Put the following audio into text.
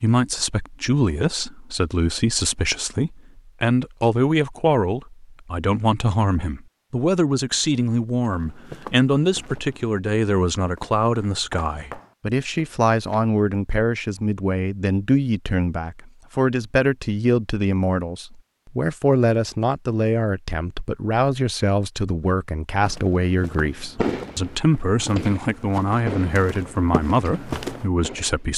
"You might suspect Julius," said Lucy suspiciously, "and, although we have quarreled, I don't want to harm him." The weather was exceedingly warm, and on this particular day there was not a cloud in the sky. "But if she flies onward and perishes midway, then do ye turn back, for it is better to yield to the immortals. Wherefore let us not delay our attempt, but rouse yourselves to the work and cast away your griefs." It's a temper something like the one I have inherited from my mother, who was Giuseppe's